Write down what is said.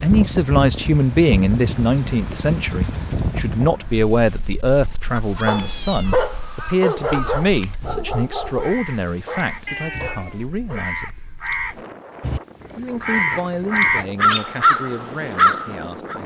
Any civilized human being in this 19th century should not be aware that the Earth travelled round the Sun appeared to be, to me, such an extraordinary fact that I could hardly realise it. "Do you include violin playing in your category of rounds?" he asked me.